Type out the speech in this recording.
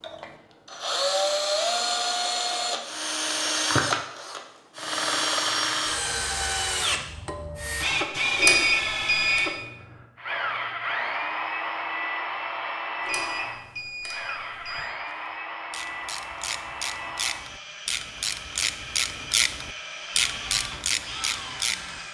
(no speech)